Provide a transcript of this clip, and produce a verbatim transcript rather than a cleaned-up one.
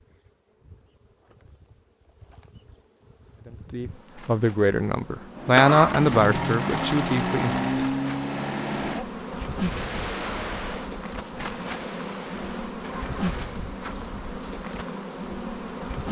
Of the greater number. Lyanna and the barrister were too deeply into